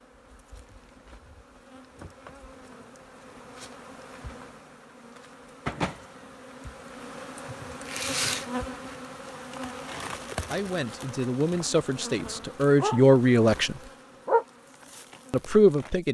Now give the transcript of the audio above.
I went into the women's suffrage states to urge your re-election. Approve of picketing.